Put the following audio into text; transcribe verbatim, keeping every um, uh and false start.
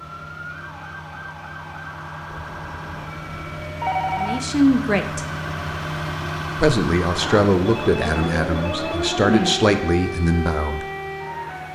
Nation great. Presently, Ostrello looked at Adam Adams and started slightly and then bowed.